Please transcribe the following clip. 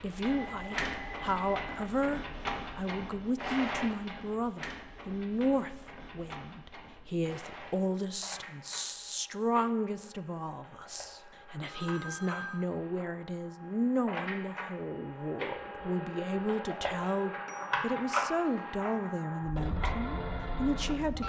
If you like, however, I will go with you to my brother, the North Wind. He is the oldest and strongest of all of us. And if he does not know where it is, no one in the whole world will be able to tell." But it was so dull there in the mountain, and that she had to